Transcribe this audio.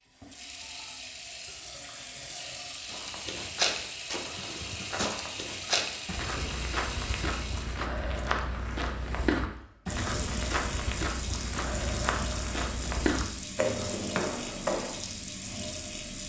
(no speech)